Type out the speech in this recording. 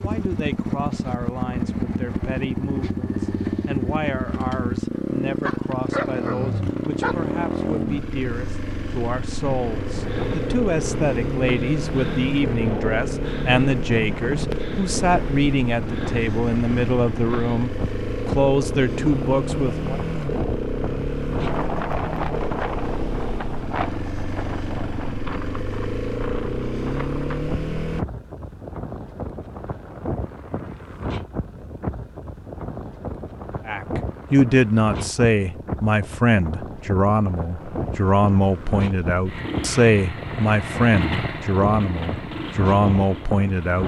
Why do they cross our lines with their petty movements, and why are ours never crossed by those which perhaps would be dearest to our souls? The two aesthetic ladies with the evening dress and the Jakers, who sat reading at the table in the middle of the room, closed their two books with "You did not say, my friend, Geronimo," Geronimo pointed out. "Say, my friend, Geronimo," Geronimo pointed out.